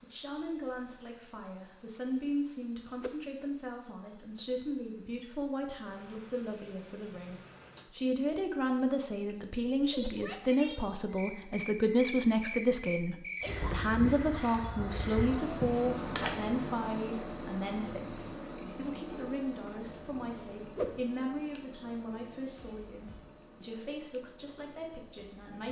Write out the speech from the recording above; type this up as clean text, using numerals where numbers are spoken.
Xiaonan glanced like fire. The sunbeams seemed to concentrate themselves on it, and certainly the beautiful white hand looked the lovelier for the ring. She had heard her grandmother say that the peeling should be as thin as possible, as the goodness was next to the skin. The hands of the clock moved slowly to 4, then 5, and then 6. "You will keep the ring, Doris, for my sake, in memory of the time when I first saw you. Your face looks just like their pictures, and that